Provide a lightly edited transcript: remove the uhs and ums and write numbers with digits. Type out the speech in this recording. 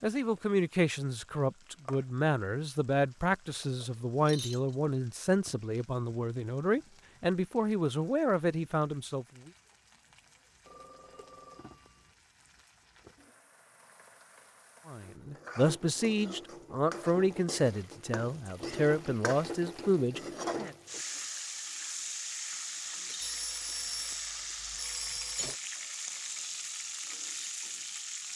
As evil communications corrupt good manners, the bad practices of the wine dealer won insensibly upon the worthy notary, and before he was aware of it, he found himself weak. Thus besieged, Aunt Phroney consented to tell how the terrapin lost his plumage.